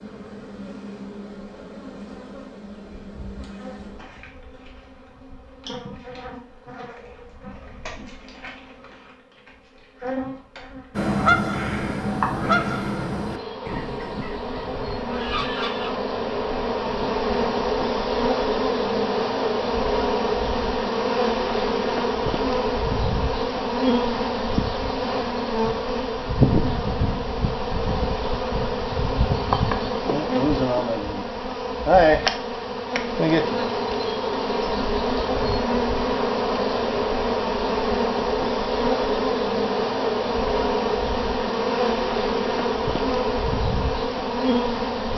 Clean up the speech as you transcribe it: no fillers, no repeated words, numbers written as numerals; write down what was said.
Alright, thank you.